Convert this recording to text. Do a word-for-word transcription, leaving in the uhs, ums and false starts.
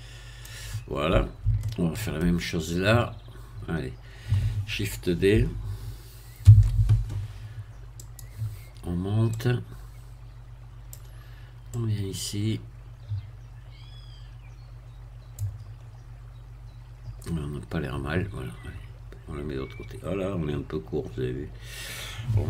Voilà, on va faire la même chose là. Allez, Shift D. On monte. On vient ici. On n'a pas l'air mal. Voilà, allez. On le met de l'autre côté. Voilà, on est un peu court, vous avez vu. Bon.